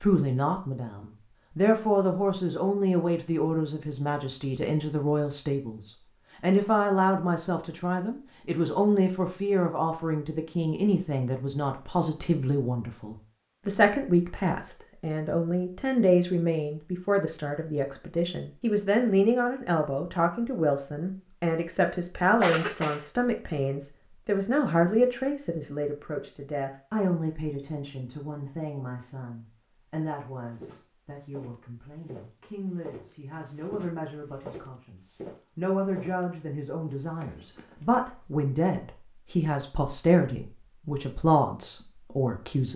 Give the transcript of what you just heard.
"Truly not, madame; therefore the horses only await the orders of his Majesty to enter the royal stables; and if I allowed myself to try them, it was only for fear of offering to the king anything that was not positively wonderful." The second week passed, and only 10 days remained before the start of the expedition. He was then leaning on an elbow, talking to Wilson, and except his pallor and strong stomach pains, there was now hardly a trace of his late approach to death. "I only paid attention to one thing, my son, and that was that you were complaining. King lives, he has no other measure but his conscience, no other judge than his own desires. But when dead, he has posterity, which applauds or accuses."